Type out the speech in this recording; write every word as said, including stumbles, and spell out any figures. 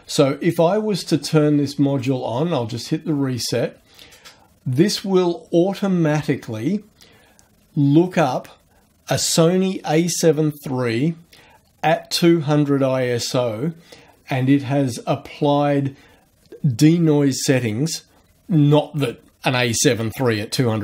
So if I was to turn this module on, I'll just hit the reset. This will automatically look up a Sony A seven three at two hundred I S O, and it has applied denoise settings. Not that an A seven three at two hundred